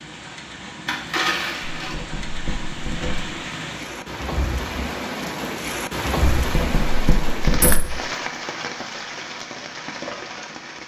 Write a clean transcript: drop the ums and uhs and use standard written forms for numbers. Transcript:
(no speech)